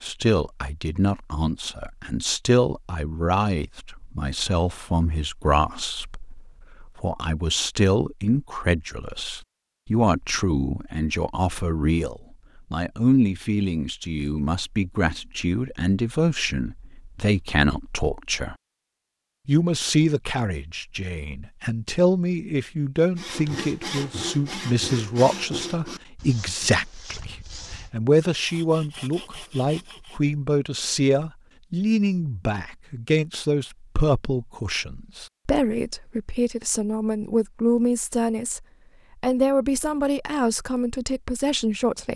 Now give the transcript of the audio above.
Still I did not answer, and still I writhed myself from his grasp, for I was still incredulous. "You are true, and your offer real. My only feelings to you must be gratitude and devotion. They cannot torture." "You must see the carriage, Jane, and tell me if you don't think it will suit Mrs. Rochester exactly, and whether she won't look like Queen Boadicea leaning back against those purple cushions." "Buried," repeated Sir Norman with gloomy sternness, "and there will be somebody else coming to take possession shortly."